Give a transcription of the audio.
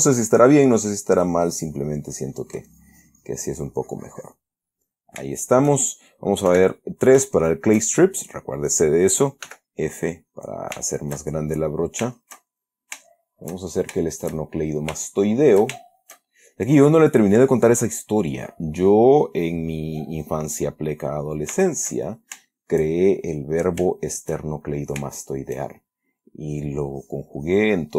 sé si estará bien, no sé si estará mal, simplemente siento que así es un poco mejor. Ahí estamos. Vamos a ver 3 para el clay strips, recuérdese de eso. F para hacer más grande la brocha. Vamos a hacer que el esternocleidomastoideo. Aquí yo no le terminé de contar esa historia. Yo en mi infancia pleca adolescencia creé el verbo esternocleidomastoidear y lo conjugué en todo.